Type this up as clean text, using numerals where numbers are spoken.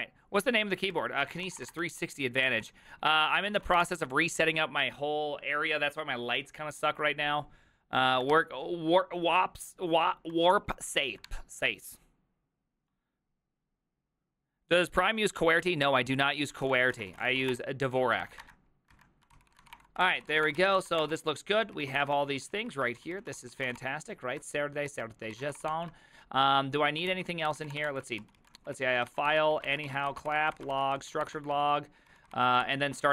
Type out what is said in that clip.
What's the name of the keyboard? Kinesis 360 Advantage. I'm in the process of resetting up my whole area. That's why my lights kind of suck right now. Warp safe. Does Prime use QWERTY? No, I do not use QWERTY. I use Dvorak. All right, there we go. So this looks good. We have all these things right here. This is fantastic, right? Saturday, Jason. Do I need anything else in here? Let's see. I have file, anyhow, clap, log, structured log, and then start.